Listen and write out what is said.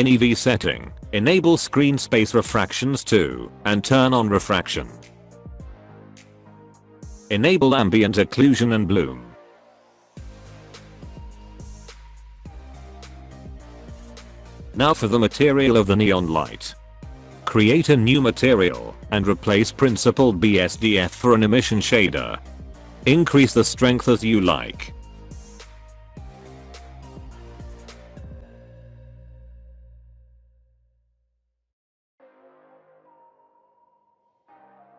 In EV setting, enable screen space refractions too, and turn on refraction. Enable ambient occlusion and bloom. Now for the material of the neon light. Create a new material and replace principled BSDF for an emission shader. Increase the strength as you like.